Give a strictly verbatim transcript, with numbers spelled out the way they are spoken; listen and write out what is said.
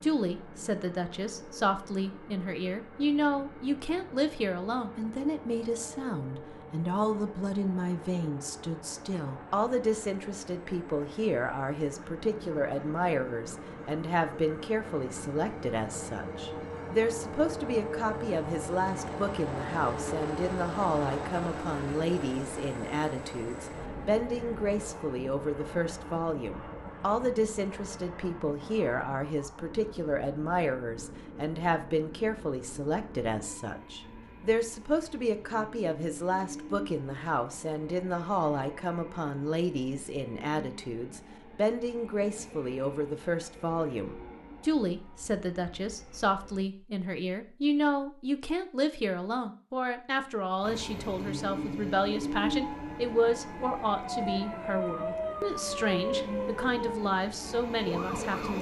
"Julie," said the Duchess, softly in her ear, "you know, you can't live here alone." And then it made a sound, and all the blood in my veins stood still. "All the disinterested people here are his particular admirers, and have been carefully selected as such. There's supposed to be a copy of his last book in the house, and in the hall I come upon ladies in attitudes, bending gracefully over the first volume. All the disinterested people here are his particular admirers, and have been carefully selected as such. There's supposed to be a copy of his last book in the house, and in the hall I come upon ladies in attitudes, bending gracefully over the first volume." "Julie," said the Duchess, softly in her ear, "you know, you can't live here alone." For, after all, as she told herself with rebellious passion, it was, or ought to be, her world. Isn't it strange, the kind of lives so many of us have to live?